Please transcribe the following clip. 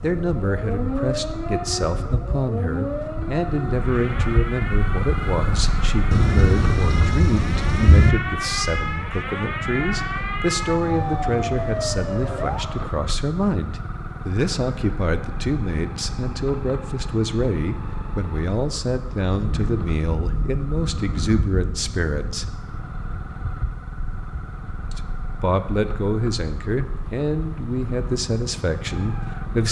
Their number had impressed itself upon her, and endeavoring to remember what it was she had heard or dreamed connected with 7 coconut trees, the story of the treasure had suddenly flashed across her mind. This occupied the 2 mates until breakfast was ready, when we all sat down to the meal in most exuberant spirits. Bob let go his anchor, and we had the satisfaction of